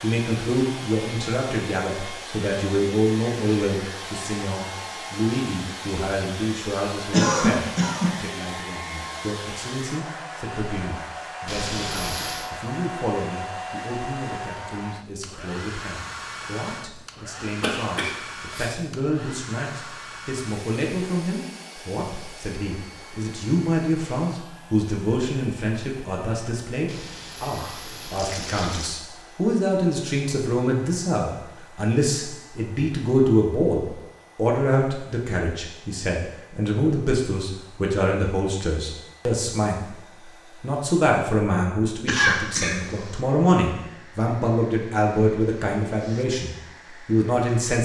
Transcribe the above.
You may conclude your interrupted dialogue so that you will go no further to Senor Luigi, who has reassurances with respect. Your Excellency, said Peppino, addressing the Count, if you will follow me, the opening of the catacombs is close at hand. What? Exclaimed Franz. The peasant girl who snatched his Mocoletto from him? What? Said he. Is it you, my dear Franz, whose devotion and friendship are thus displayed? Ah, asked the Countess. Who is out in the streets of Rome at this hour, unless it be to go to a ball? Order out the carriage, he said, and remove the pistols which are in the holsters. Yes, mine. Not so bad for a man who is to be shot at 7 o'clock tomorrow morning. Vampa looked at Albert with a kind of admiration. He was not insensible